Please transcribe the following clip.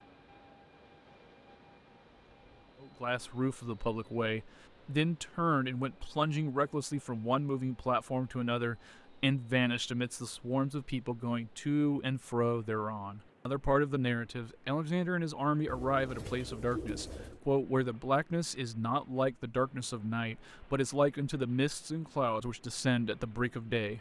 glass roof of the public way, then turned and went plunging recklessly from one moving platform to another and vanished amidst the swarms of people going to and fro thereon. Another part of the narrative, Alexander and his army arrive at a place of darkness, quote, where the blackness is not like the darkness of night, but is like unto the mists and clouds which descend at the break of day.